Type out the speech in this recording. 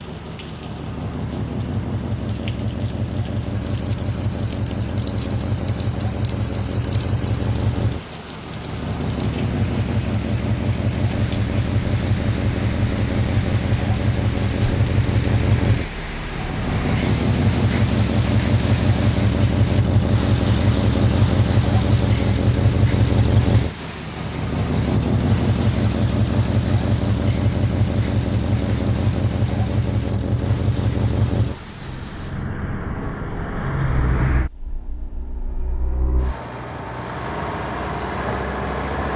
(no speech)